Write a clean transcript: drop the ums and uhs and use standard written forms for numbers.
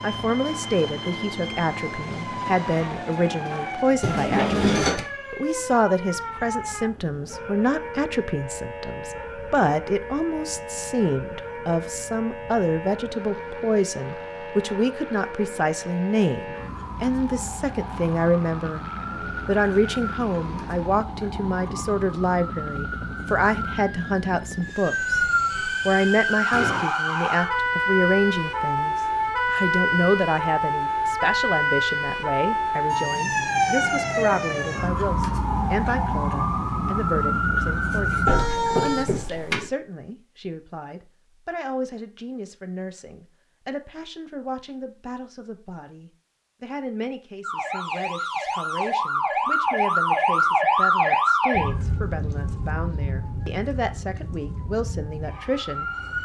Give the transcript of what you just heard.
I formally stated that he took atropine, had been originally poisoned by atropine, but we saw that his present symptoms were not atropine symptoms, but it almost seemed of some other vegetable poison which we could not precisely name. And the second thing I remember, that on reaching home I walked into my disordered library, for I had had to hunt out some books, where I met my housekeeper in the act of rearranging things. "I don't know that I have any special ambition that way," I rejoined. This was corroborated by Wilson and by Clodagh, and the verdict was in accordance. "Unnecessary, certainly," she replied, "but I always had a genius for nursing, and a passion for watching the battles of the body. They had in many cases some reddish discoloration, which may have been the traces of betel nut stains, for betel nuts abound there." At the end of that second week, Wilson, the electrician,